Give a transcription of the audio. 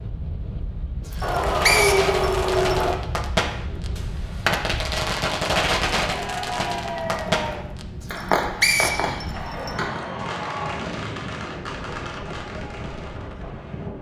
(no speech)